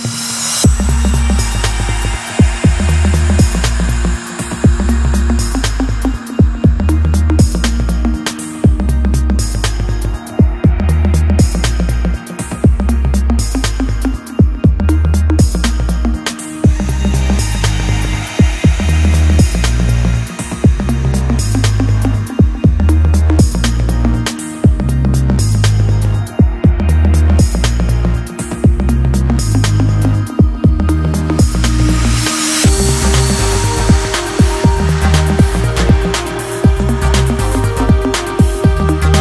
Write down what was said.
(no speech)